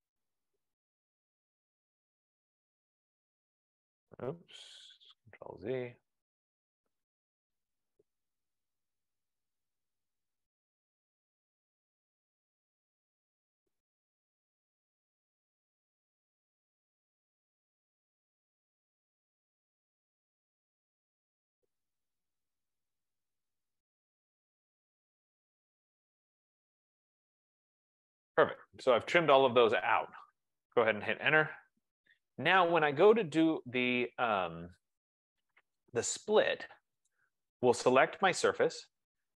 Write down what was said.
Oops, Control Z. Perfect. So I've trimmed all of those out. Go ahead and hit enter. Now, when I go to do the split, we'll select my surface.